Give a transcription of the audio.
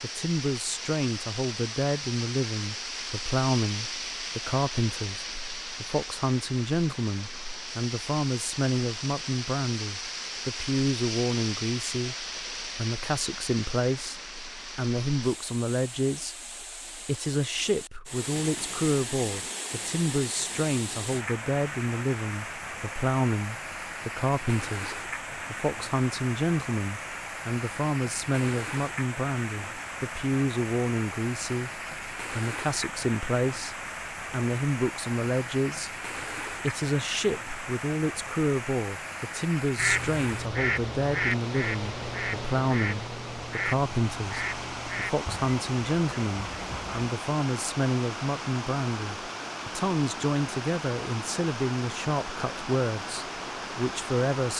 The timbers strain to hold the dead and the living, the ploughmen, the carpenters, the fox-hunting gentlemen, and the farmers smelling of mutton brandy. The pews are worn and greasy, and the cassocks in place, and the hymn books on the ledges. It is a ship with all its crew aboard. The timbers strain to hold the dead and the living, the ploughmen, the carpenters, the fox-hunting gentlemen, and the farmers smelling of mutton brandy. The pews are worn and greasy, and the cassocks in place, and the hymn books on the ledges. It is a ship with all its crew aboard. The timbers strain to hold the dead and the living, the ploughmen, the carpenters, the fox-hunting gentlemen, and the farmers smelling of mutton brandy. The tongues join together in syllabing the sharp-cut words, which forever